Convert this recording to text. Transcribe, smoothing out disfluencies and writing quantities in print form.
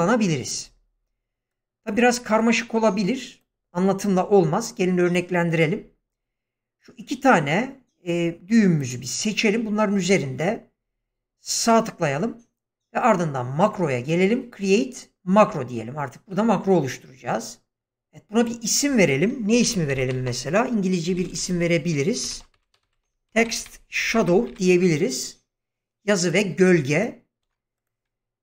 kullanabiliriz. Tabi biraz karmaşık olabilir. Anlatımla olmaz. Gelin örneklendirelim. Şu 2 tane düğümümüzü bir seçelim. Bunların üzerinde sağ tıklayalım. Ve ardından makroya gelelim. Create makro diyelim. Artık burada makro oluşturacağız. Evet, buna bir isim verelim. Ne ismi verelim mesela? İngilizce bir isim verebiliriz. Text shadow diyebiliriz. Yazı ve gölge.